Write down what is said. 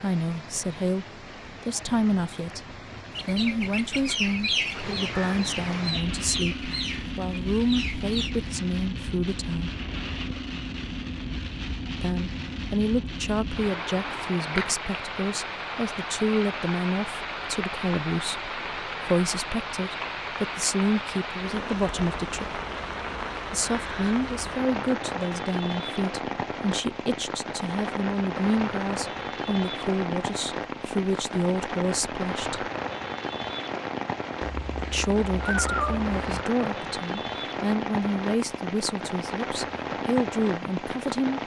"I know," said Hale. "There's time enough yet." Then he went to his room, pulled the blinds down and went to sleep, while rumour played with his name through the town. Then, when he looked sharply at Jack through his big spectacles as the two led the man off to the calaboose, for he suspected that the saloon keeper was at the bottom of the trick. The soft wind was very good to those gambling feet, and she itched to have them on the green grass or in the cool waters through which the old horse splashed. His shoulder against the corner of his door at the time, and when he raised the whistle to his lips, Hale drew and covered him